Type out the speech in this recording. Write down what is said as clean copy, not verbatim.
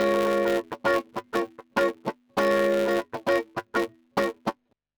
(no speech)